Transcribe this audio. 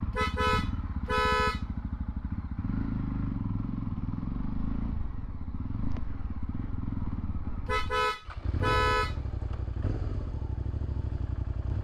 (no speech)